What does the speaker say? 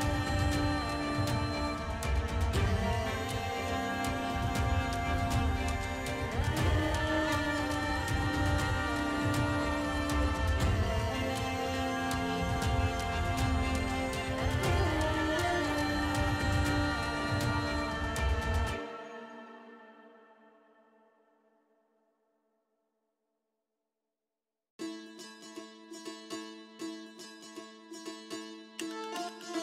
(no speech)